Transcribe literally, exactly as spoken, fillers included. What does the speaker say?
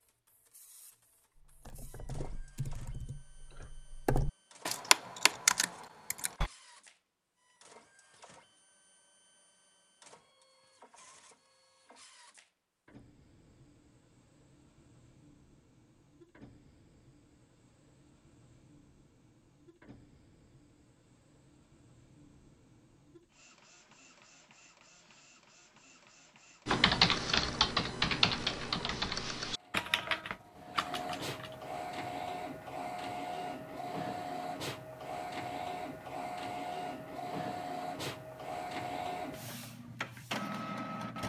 (no speech)